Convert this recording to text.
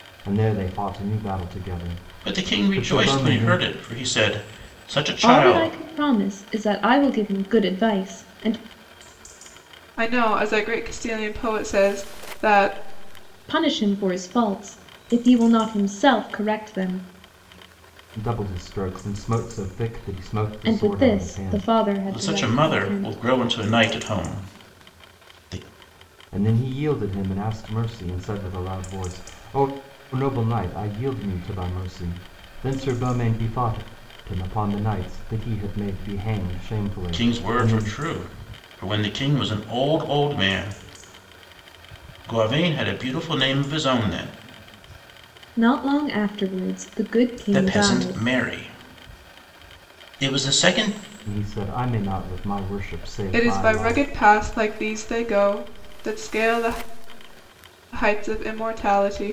and there they fought a new battle together. But the king rejoiced when he heard it, for he said, "Such a child..." All that I can promise is that I will give him good advice, and... I know, as that great Castilian poet says, that... punish him for his faults, if he will not himself correct them. He doubled his strokes and smote so thick that he smote the sword out of his hand. And with this, the father had to... Such a mother will grow into a knight at home. And then he yielded him and asked mercy, and said with a loud voice, "O noble knight, I yield me to thy mercy." Then Sir Beaumains bethought him upon the knights that he had made be hanged shamefully. The king's words were true, for when the king was an old man, Gauvain had a beautiful name of his own then. Not long afterwards, the good king died. The peasant Mary. It was the second... He said, "I may not with my worship save It is by rugged paths like these they go, that scale the heights of immortality."